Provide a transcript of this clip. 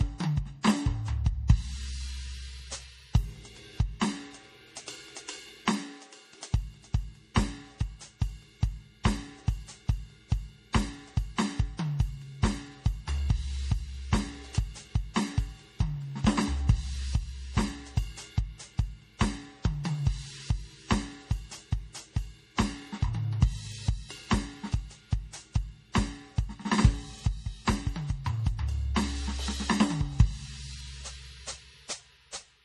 (no speech)